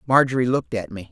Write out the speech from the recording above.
Marjorie looked at me.